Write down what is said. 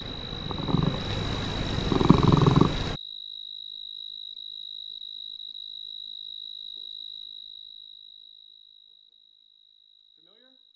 Familiar?